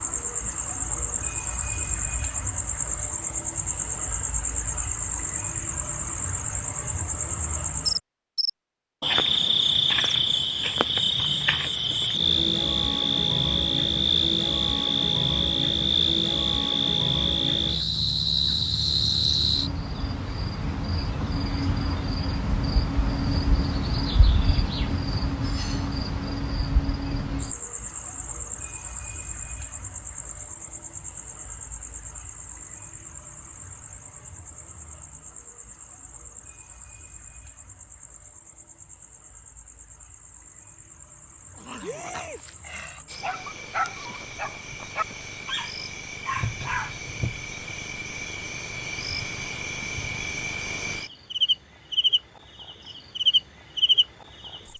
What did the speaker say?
(no speech)